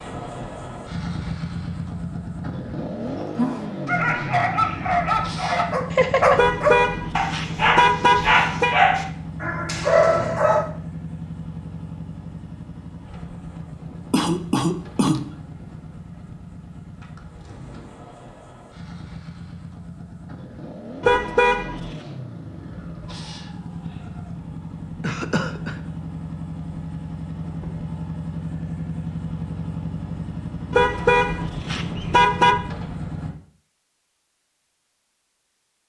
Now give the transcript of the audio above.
(no speech)